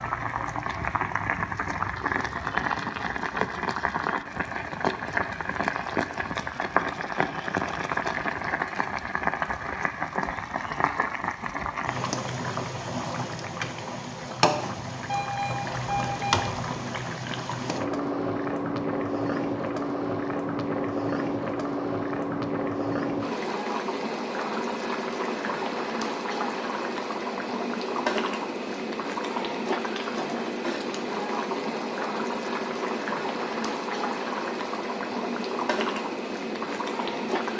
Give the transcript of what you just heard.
(no speech)